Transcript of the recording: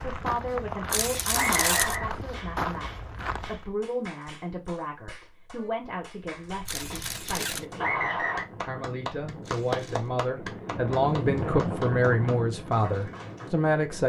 Her father was an old unmarried professor of mathematics, a brutal man and a braggart, who went out to give lessons in spite of his age. Carmelita, the wife and mother, had long been cook for Mary Moore's father. Systematic